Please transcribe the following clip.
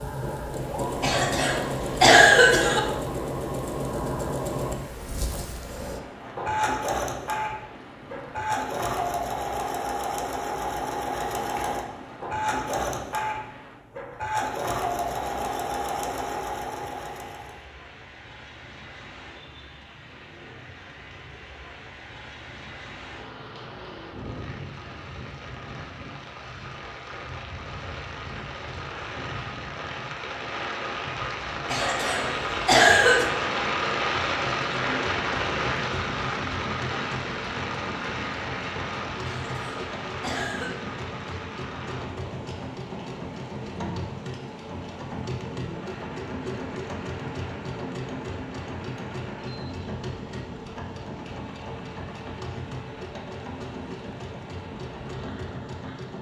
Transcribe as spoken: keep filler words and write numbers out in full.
(no speech)